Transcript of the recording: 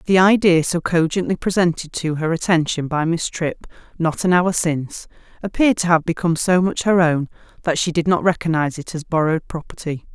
The idea so cogently presented to her attention by Miss Tripp not an hour since appeared to have become so much her own that she did not recognise it as borrowed property.